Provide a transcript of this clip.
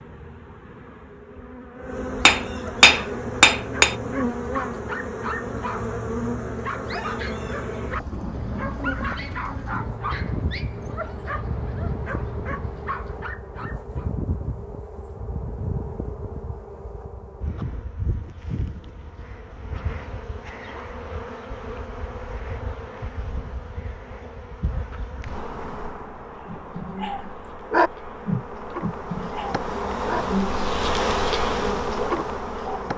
(no speech)